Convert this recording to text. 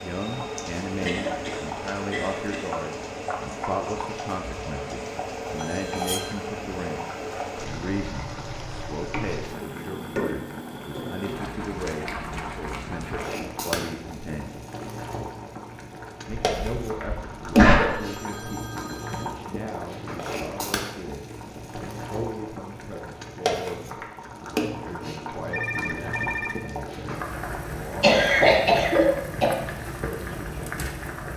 Young, animated, entirely off your guard, and thoughtless of consequences, imagination took the reins, and reason, slow pace, your word, was unequal to the race for eccentric, flighty companion. Make a noble effort to hold your peace, which now is always is, and wholly unpresent for your quiet